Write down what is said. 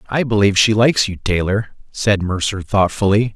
"I believe she likes you, Taylor," said Mercer thoughtfully.